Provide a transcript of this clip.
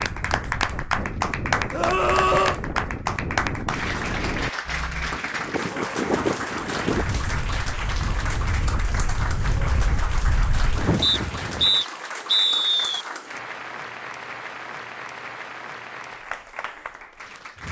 (no speech)